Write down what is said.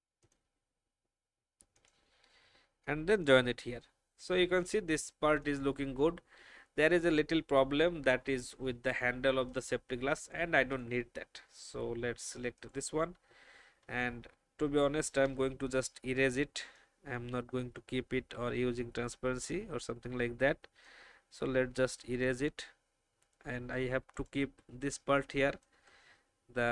and then join it here. So you can see this part is looking good. There is a little problem, that is with the handle of the safety glass, and I don't need that. So let's select this one, and to be honest, I'm going to just erase it. I'm not going to keep it or using transparency or something like that. So let's just erase it, and I have to keep this part here, the